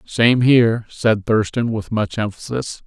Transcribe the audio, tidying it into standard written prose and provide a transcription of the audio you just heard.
"Same here," said Thurston with much emphasis.